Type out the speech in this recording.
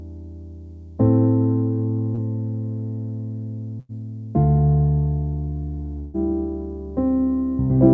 (no speech)